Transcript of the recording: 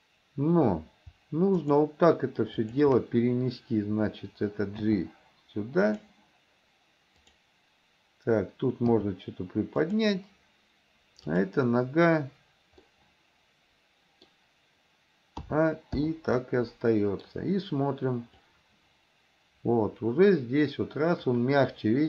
Но нужно вот так это все дело перенести, значит, это G сюда. Так, тут можно что-то приподнять. А это нога и так и остается. И смотрим. Вот, уже здесь вот раз он мягче, видите?